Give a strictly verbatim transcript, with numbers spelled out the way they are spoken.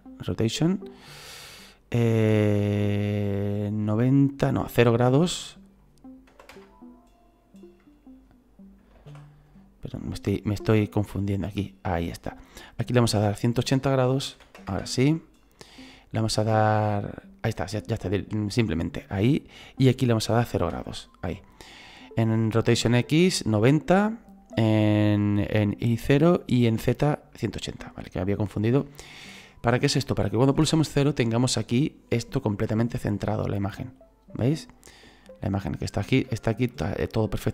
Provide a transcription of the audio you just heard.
rotation, eh, noventa, no, cero grados. Perdón, me estoy, me estoy confundiendo aquí. Ahí está. Aquí le vamos a dar ciento ochenta grados. Ahora sí. Le vamos a dar... Ahí está, ya, ya está, simplemente ahí. Y aquí le vamos a dar cero grados. Ahí. En Rotation X, noventa. En, en Y cero y en Z, ciento ochenta. Vale, que me había confundido. ¿Para qué es esto? Para que cuando pulsemos cero tengamos aquí esto completamente centrado, la imagen. ¿Veis? La imagen que está aquí, está aquí todo perfecto.